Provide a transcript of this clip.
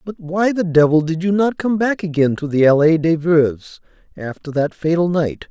But why the devil did you not come back again to the Allée des Veuves after that fatal night?